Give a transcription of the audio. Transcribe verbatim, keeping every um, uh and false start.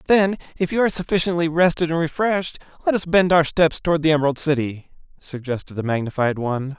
Then, if you are sufficiently rested and refreshed, let us bend our steps toward the Emerald City," suggested the Magnified One.